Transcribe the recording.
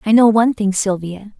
I know one thing, Sylvia.